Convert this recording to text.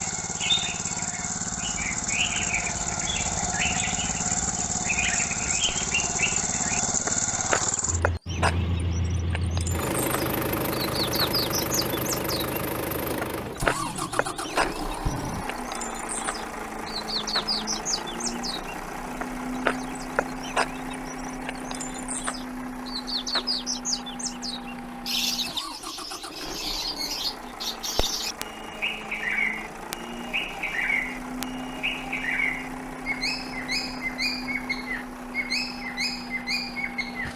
(no speech)